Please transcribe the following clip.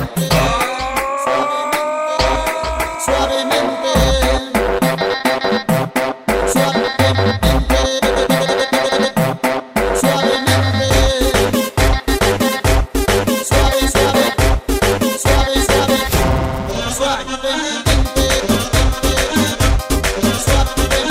(no speech)